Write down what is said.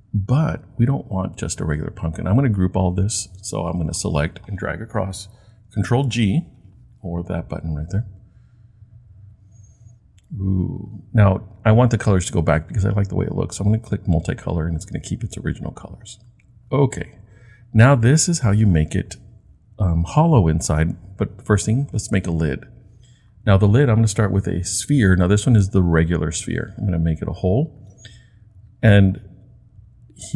But we don't want just a regular pumpkin. I'm going to group all this. So I'm going to select and drag across. Control G, or that button right there. Ooh. Now, I want the colors to go back because I like the way it looks. So I'm going to click multicolor and it's going to keep its original colors. Okay. Now this is how you make it hollow inside. But first thing, let's make a lid. Now the lid, I'm going to start with a sphere. Now this one is the regular sphere. I'm going to make it a hole. And